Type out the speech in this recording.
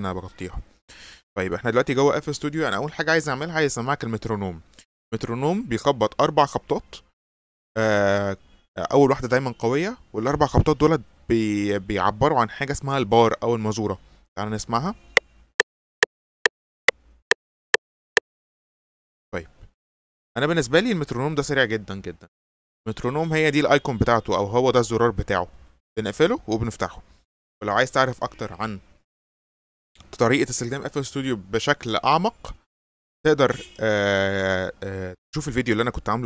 انا بغطيها. طيب احنا دلوقتي جوه اف ستوديو. انا اول حاجه عايز اعملها، عايز اسمعك المترونوم. المترونوم بيخبط 4 خبطات، اول واحده دايما قويه، وال4 خبطات دول بيعبروا عن حاجه اسمها البار او المزوره. تعالى نسمعها. طيب انا بالنسبه لي المترونوم ده سريع جدا جدا. المترونوم هي دي الايكون بتاعته، او هو ده الزرار بتاعه، بنقفله وبنفتحه. ولو عايز تعرف اكتر عن طريقه استخدام اف ستوديو بشكل اعمق، تقدر تشوف الفيديو اللي انا كنت عامله